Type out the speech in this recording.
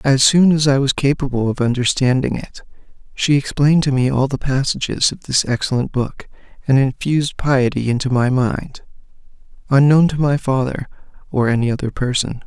As soon as I was capable of understanding it, she explained to me all the passages of this excellent book, and infused piety into my mind. Unknown to my father, or any other person,